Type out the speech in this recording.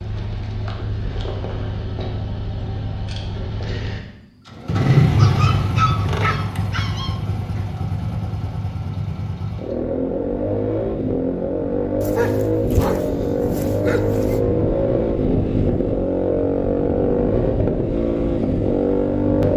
(no speech)